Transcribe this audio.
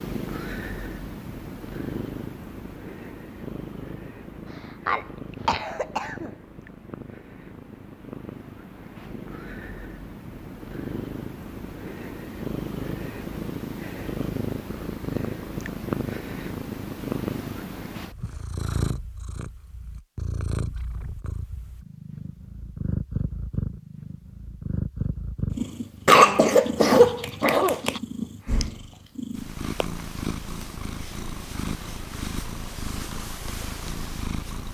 (no speech)